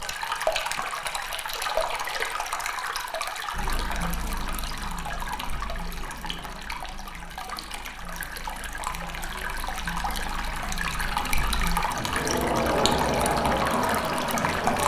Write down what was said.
(no speech)